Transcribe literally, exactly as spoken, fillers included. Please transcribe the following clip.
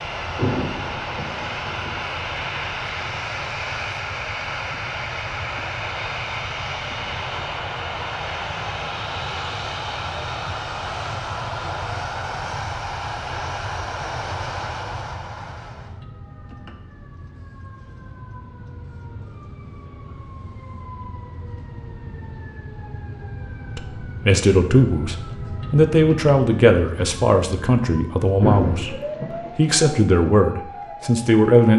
as did Otubus, and that they would travel together as far as the country of the Wamawus. He accepted their word, since they were evidently